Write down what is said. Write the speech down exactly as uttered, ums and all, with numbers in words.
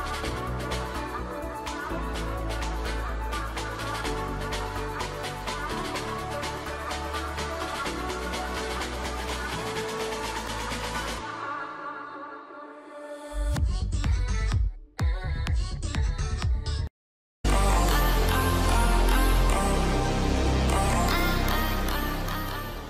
(no speech)